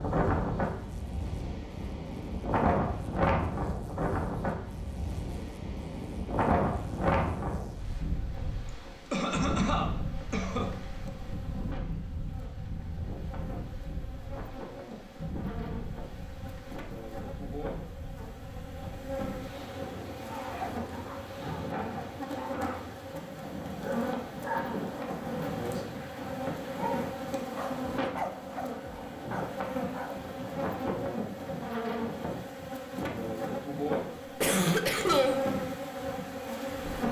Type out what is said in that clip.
(no speech)